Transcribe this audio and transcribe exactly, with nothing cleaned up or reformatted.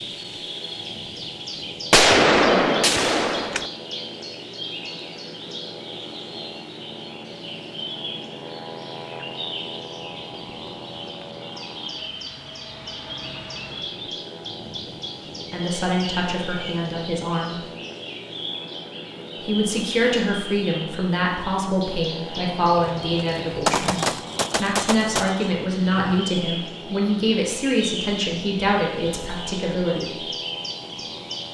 And the sudden touch of her hand on his arm. He would secure to her freedom from that possible pain by following the inevitable. Maxineff's argument was not new to him. When he gave it serious attention, he doubted its practicability.